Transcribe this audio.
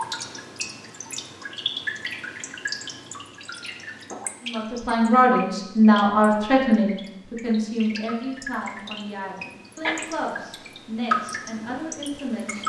Multiplying rodents now are threatening to consume every plant on the island. Flint clubs, nets, and other implements